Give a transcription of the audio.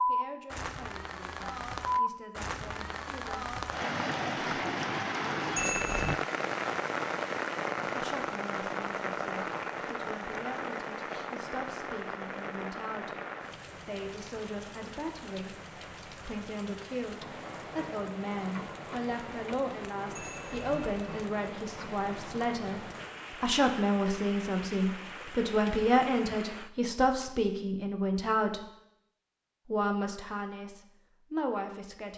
Pierre joined public life instead of going to theater and became a professional musician. A shocking moment in Pierre's life is when he realizes he stops speaking and went out, paid a soldier at battery, printed the cue. That old man, when left alone at last, he opened and read his wife's letter. A short man was saying something, but when Pierre entered, he stopped speaking and went out. "One must harness. My wife is getting